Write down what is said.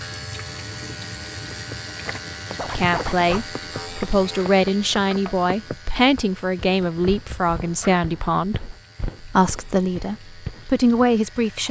"Can't play," proposed a red and shiny boy, panting for a game of leapfrog in Sandy Pond. asked the leader, putting away his brief